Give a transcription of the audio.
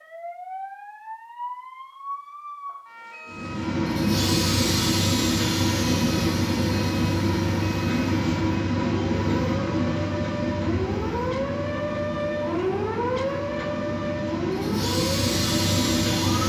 (no speech)